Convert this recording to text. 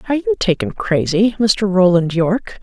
Are you taken crazy, Mr. Roland York?